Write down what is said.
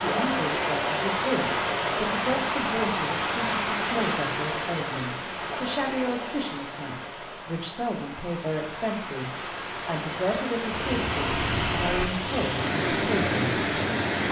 to shabby old fishermen's hats, which seldom paid their expenses, and to dirty little places carrying clothes and potatoes.